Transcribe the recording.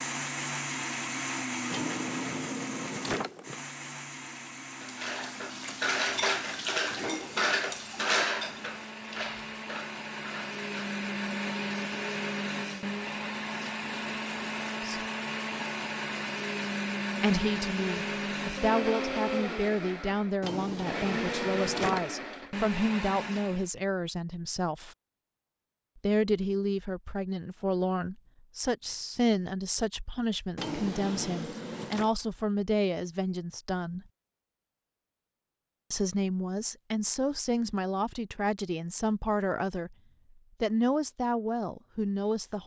And he to me, If thou wilt have me bear thee down there along that bank which lowest lies, from whom thou'lt know his errors and himself. There did he leave her pregnant and forlorn. Such sin unto such punishment condemns him, and also for Medea is vengeance done. His name was, and so sings my lofty tragedy in some part or other, that knowest thou well, who knowest the